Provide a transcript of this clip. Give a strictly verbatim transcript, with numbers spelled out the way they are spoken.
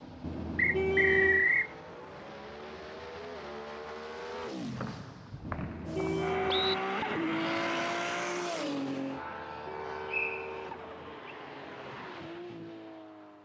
(no speech)